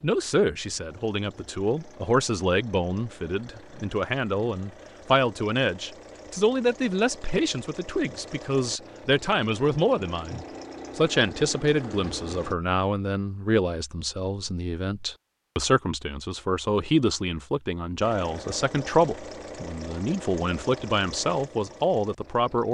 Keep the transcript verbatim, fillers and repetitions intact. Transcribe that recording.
"No, sir," she said, holding up the tool, a horse's leg bone fitted into a handle and filed to an edge. "'Tis only that they've less patience with the twigs, because their time is worth more than mine." Such anticipated glimpses of her now and then realized themselves in the event. The circumstances for so heedlessly inflicting on Giles a second trouble, when the needful one inflicted by himself was all that the proper